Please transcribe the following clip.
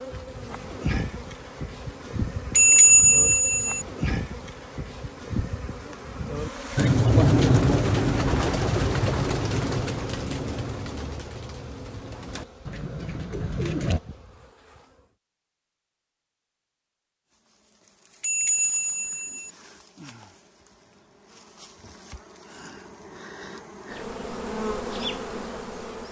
(no speech)